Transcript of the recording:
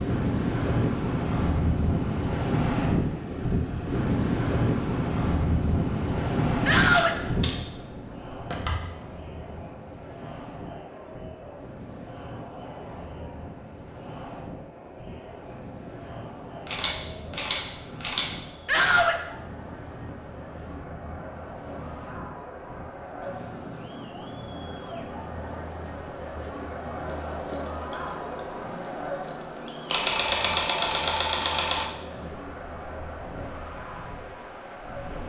(no speech)